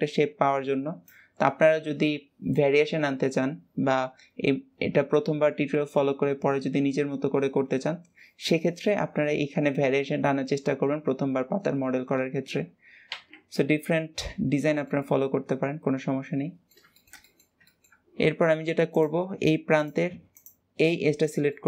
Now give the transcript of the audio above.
একটা শেপ পাওয়ার জন্য। তো আপনারা যদি ভ্যারিয়েশন আনতে চান বা এটা প্রথমবার টিউটোরিয়াল ফলো করে পরে যদি নিজের মতো করে করতে চান, সেক্ষেত্রে আপনারা এখানে ভ্যারিয়েশনটা আনার চেষ্টা করবেন প্রথমবার পাতার মডেল করার ক্ষেত্রে। সো ডিফারেন্ট ডিজাইন আপনারা ফলো করতে পারেন, কোনো সমস্যা নেই। এরপর আমি যেটা করব, এই প্রান্তের এই এজটা সিলেক্ট